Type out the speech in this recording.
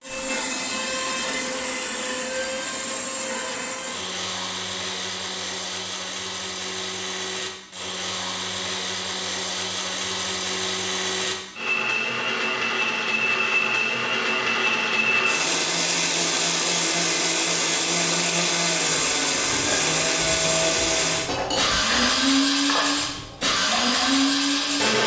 (no speech)